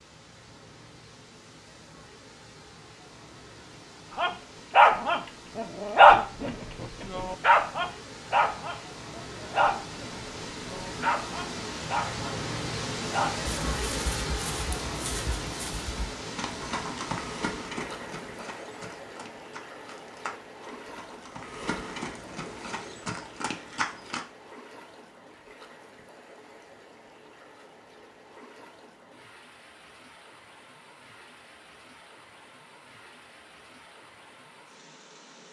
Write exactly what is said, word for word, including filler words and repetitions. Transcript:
(no speech)